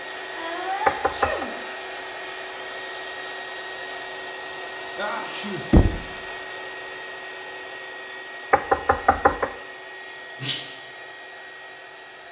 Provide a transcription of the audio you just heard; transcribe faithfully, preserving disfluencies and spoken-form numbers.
(no speech)